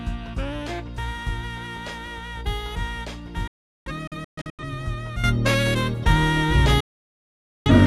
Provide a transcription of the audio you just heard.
(no speech)